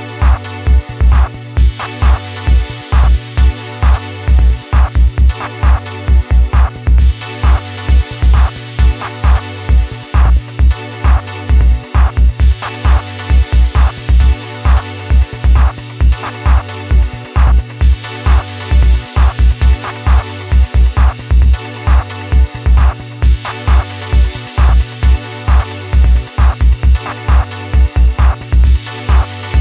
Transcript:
(no speech)